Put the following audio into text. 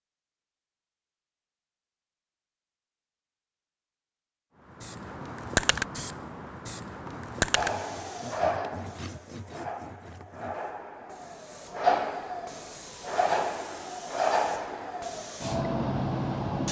(no speech)